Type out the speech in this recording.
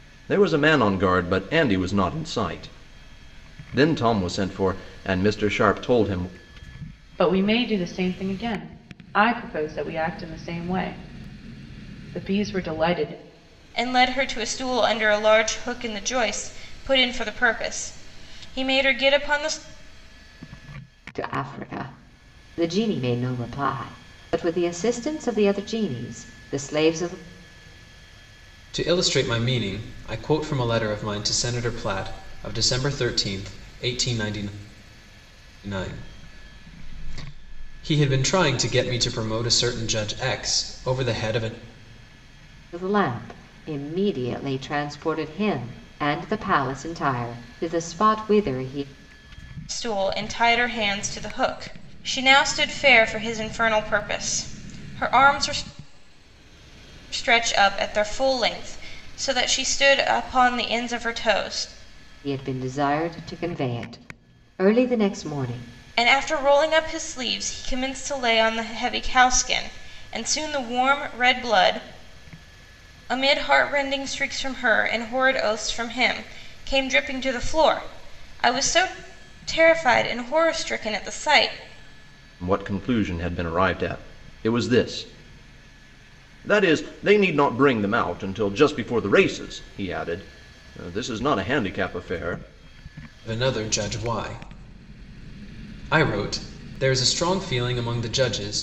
There was a man on guard, but Andy was not in sight. Then Tom was sent for, and Mr. Sharp told him, "But we may do the same thing again. I propose that we act in the same way." The bees were delighted, and led her to a stool under a large hook in the joist, put in for the purpose. He made her get upon the to Africa. The genie made no reply, but with the assistance of the other genies, the slaves of... To illustrate my meaning, I quote from a letter of mine to Senator Platt of December 13th, 1899. He had been trying to get me to promote a certain Judge X over the head of the lamp immediately transported him and the palace entire to the spot whither he stool and tied her hands to the hook. She now stood fair for his infernal purpose. Her arms were stretched up at their full length, so that she stood upon the ends of her toes. He had been desired to convey it. Early the next morning, and after rolling up his sleeves, he commenced to lay on the heavy cowskin, and soon the warm, red blood, amid heart-rending shrieks from her and horrid oaths from him, came dripping to the floor. I was so terrified and horror-stricken at the sight. What conclusion had been arrived at? It was this. "That is, they need not bring them out until just before the races," he added. "This is not a handicap affair." Another Judge Y. I wrote, "There is a strong feeling among the judges